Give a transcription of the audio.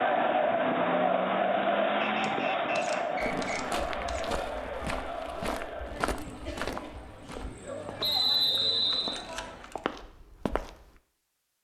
(no speech)